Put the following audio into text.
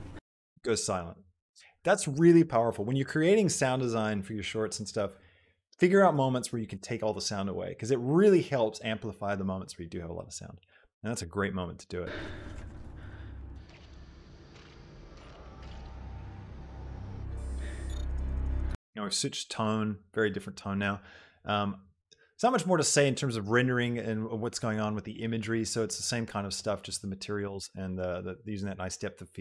goes silent. That's really powerful. When you're creating sound design for your shorts and stuff, figure out moments where you can take all the sound away, because it really helps amplify the moments where you do have a lot of sound. And that's a great moment to do it. Now we've switched tone, very different tone now. There's not much more to say in terms of rendering and what's going on with the imagery. So it's the same kind of stuff, just the materials and using that nice depth of field.